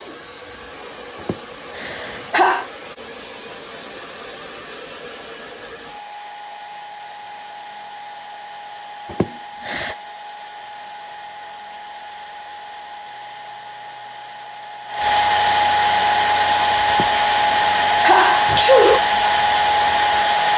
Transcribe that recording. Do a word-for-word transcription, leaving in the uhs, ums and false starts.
Ha! Ha! Shoo!